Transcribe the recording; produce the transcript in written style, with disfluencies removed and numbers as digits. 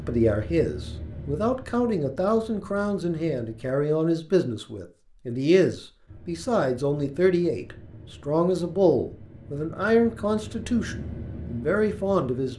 but they are his, without counting 1,000 crowns in hand to carry on his business with. And he is, besides, only 38, strong as a bull, with an iron constitution, and very fond of his